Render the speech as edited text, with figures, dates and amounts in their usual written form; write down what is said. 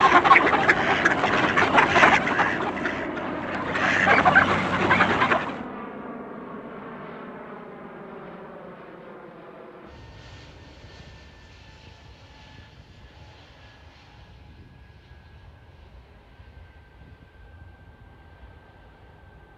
(no speech)